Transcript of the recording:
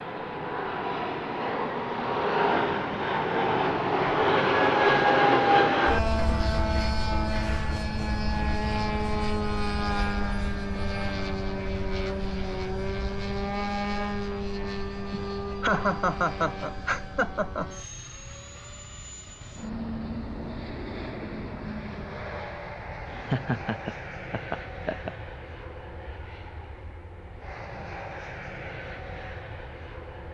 (no speech)